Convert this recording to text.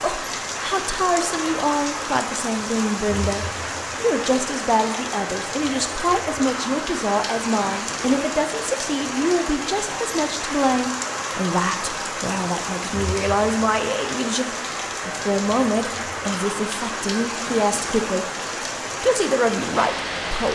How tiresome you are, cried the sanguine Brenda. You are just as bad as the others, and it is quite as much your bazaar as mine, and if it doesn't succeed, you will be just as much to blame. Well, that makes me realize my age. For a moment, as if reflecting, he asked quickly, does either of you write